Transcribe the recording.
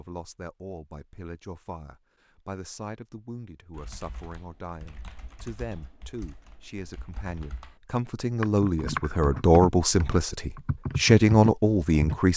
have lost their all by pillage or fire, by the side of the wounded who are suffering or dying. To them, too, she is a companion, comforting the lowliest with her adorable simplicity, shedding on all the increasing